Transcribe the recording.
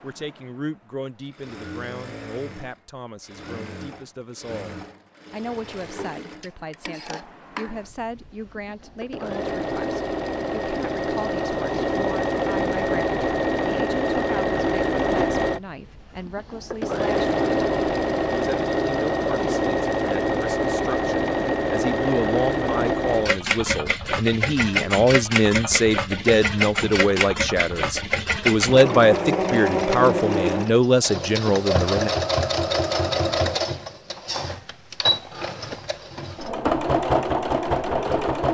We're taking root, growing deep into the ground, and old Pap Thomas has grown deepest of us all." "I know what you have said," replied Sandford. "You have said you grant Lady Ellen's request. You cannot recall these words, nor I my gratitude." The agent took out his big clasp knife, and recklessly slashed with it. There was evidently no party-stance in that brisk destruction, as he blew a long high call on his whistle, and then he and all his men save the dead melted away like shadows. It was led by a thick-bearded, powerful man, no less a general than the